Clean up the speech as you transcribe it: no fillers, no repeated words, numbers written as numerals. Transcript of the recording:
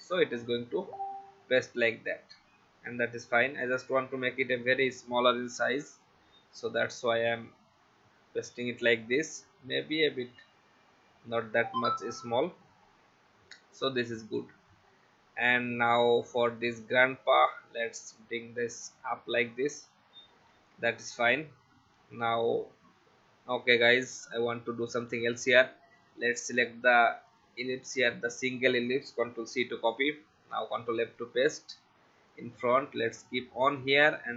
So it is going to paste like that, and that is fine. I just want to make it a very smaller in size, so that's why I am pasting it like this, maybe a bit not that much small. So this is good. And now for this grandpa, let's bring this up like this. That is fine. Now okay guys, I want to do something else here. Let's select the ellipse here, the single ellipse, Ctrl C to copy. Now Ctrl F to paste in front. Let's keep on here and